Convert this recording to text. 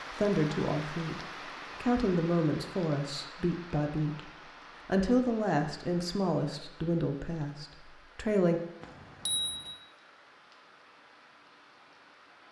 thunder to our feet, counting the moments for us, beat by beat, until the last and smallest dwindled past, trailing